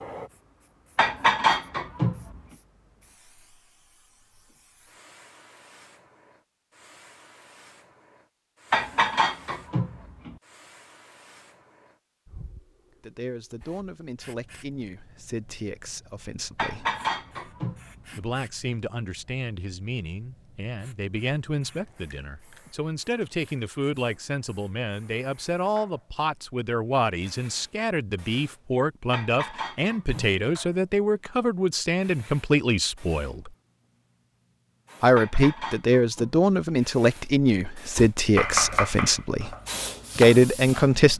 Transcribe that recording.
That there is the dawn of an intellect in you, said TX offensively. The blacks seemed to understand his meaning, and they began to inspect the dinner. So instead of taking the food like sensible men, they upset all the pots with their waddies and scattered the beef, pork, plum duff, and potatoes so that they were covered with sand and completely spoiled. I repeat that there is the dawn of an intellect in you, said TX offensively. Gated and contested.